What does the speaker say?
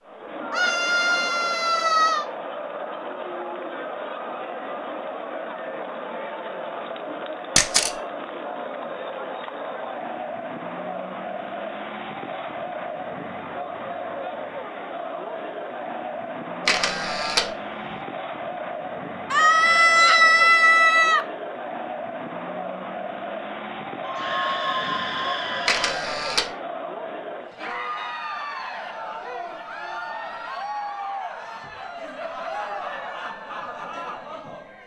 (no speech)